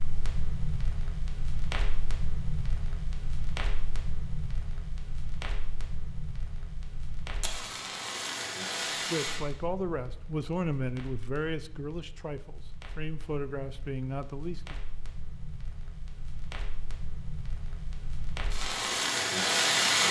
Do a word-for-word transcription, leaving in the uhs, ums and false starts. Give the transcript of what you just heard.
which, like all the rest, was ornamented with various girlish trifles, framed photographs being not the least of them.